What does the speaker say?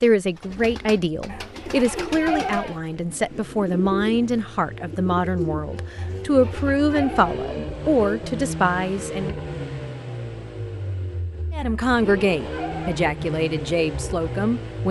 There is a great ideal. It is clearly outlined and set before the mind and heart of the modern world to approve and follow, or to despise and let him congregate, ejaculated Jabe Slocum.